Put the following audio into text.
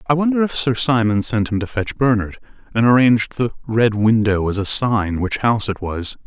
I wonder if Sir Simon sent him to fetch Bernard, and arranged the Red Window as a sign which house it was,